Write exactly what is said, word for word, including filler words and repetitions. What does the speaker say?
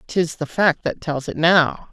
'Tis the fact that tells it now.